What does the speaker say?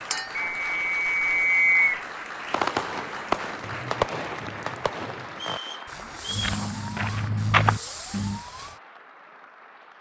(no speech)